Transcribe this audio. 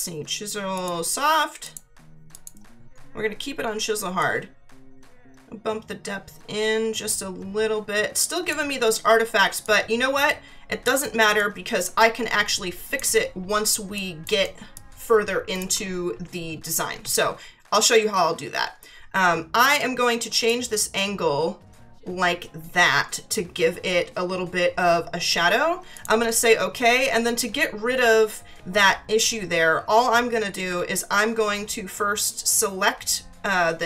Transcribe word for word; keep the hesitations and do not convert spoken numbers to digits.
see, chisel soft. We're gonna keep it on chisel hard. Bump the depth in just a little bit. Still giving me those artifacts, but you know what? It doesn't matter because I can actually fix it once we get further into the design. So I'll show you how I'll do that. Um, I am going to change this angle like that to give it a little bit of a shadow. I'm going to say okay, and then to get rid of that issue there, all I'm going to do is I'm going to first select uh, the